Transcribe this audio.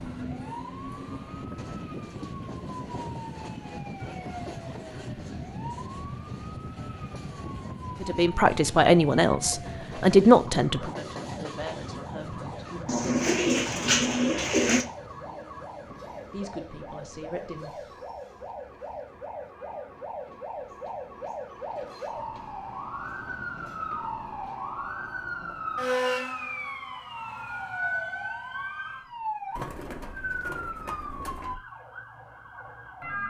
Could have been practiced by anyone else, and did not tend to prevent her bearers or her. These good people I see are at dinner.